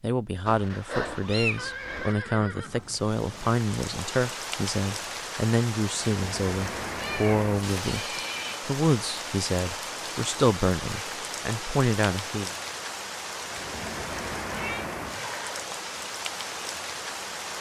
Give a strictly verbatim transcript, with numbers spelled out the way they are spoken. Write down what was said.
They will be hot underfoot for days, on account of the thick soil of pine needles and turf, he said, and then grew serious over poor old Livy. The woods, he said, were still burning, and pointed out a field.